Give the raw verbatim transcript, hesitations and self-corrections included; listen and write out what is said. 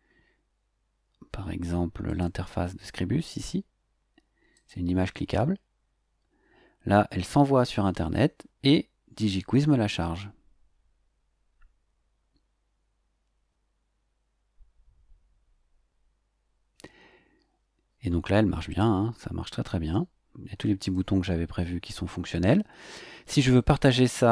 par exemple l'interface de Scribus ici. C'est une image cliquable. Là, elle s'envoie sur Internet et DigiQuiz me la charge. Et donc là, elle marche bien, hein, ça marche très très bien. Il y a tous les petits boutons que j'avais prévus qui sont fonctionnels. Si je veux partager ça